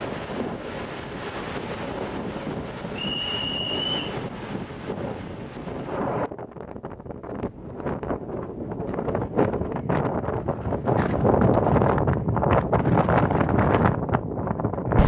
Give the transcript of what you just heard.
(no speech)